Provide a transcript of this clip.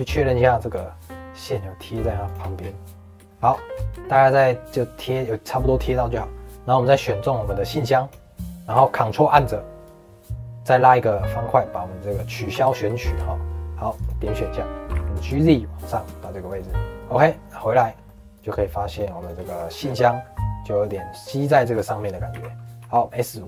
去确认一下这个线有贴在它旁边。好，大概就贴有差不多贴到就好。然后我们再选中我们的信箱，然后 Ctrl 按着，再拉一个方块，把我们这个取消选取哈。好，点选项 ，GZ 往上到这个位置 ，OK， 回来就可以发现我们这个信箱就有点吸在这个上面的感觉。好 ，S5